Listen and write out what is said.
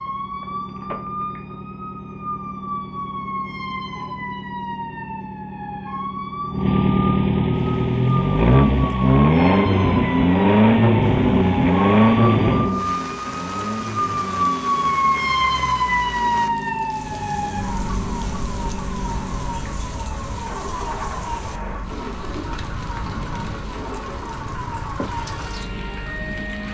(no speech)